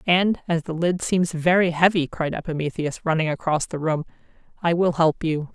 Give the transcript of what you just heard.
And, as the lid seems very heavy, cried Epimetheus, running across the room, I will help you.